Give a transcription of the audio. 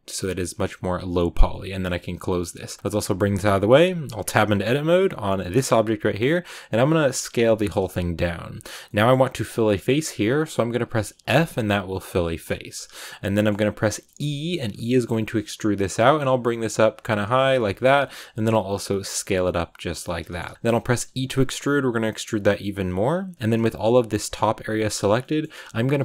so it is much more low poly, and then I can close this. Let's also bring this out of the way. I'll tab into edit mode on this object right here, and I'm going to scale the whole thing down. Now I want to fill a face here, so I'm going to press F, and that will fill a face. And then I'm going to press E, and E is going to extrude this out, and I'll bring this up kind of high like that, and then I'll also scale it up just like that. Then I'll press E to extrude. We're going to extrude that even more. And then with all of this top area selected, I'm going to